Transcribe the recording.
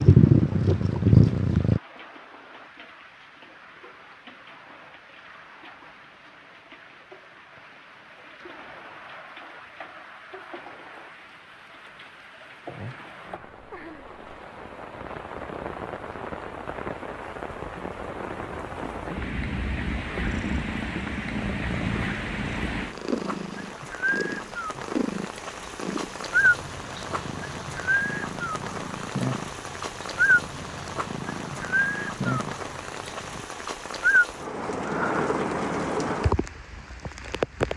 (no speech)